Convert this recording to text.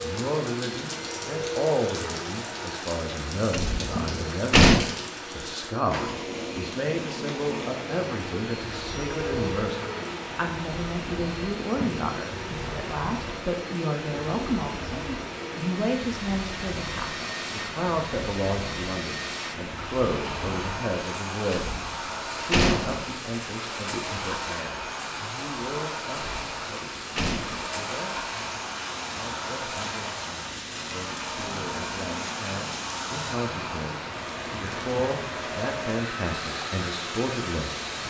Your religion and all religions, as far as we know without any evidence, the sky is made the symbol of everything that is sacred and merciful. I'm never met either you or your daughter, he said at last, but you are very welcome all the same. And he waved his hands toward the castle. The clouds that belong to London had closed over the heads of the voyagers, sealing up the entrance of the upper air, and he whirled up steadily. And then, as if as in a dream, holding clear Adrianna's hand, he contemplated, to the full, that fantastic and distorted look.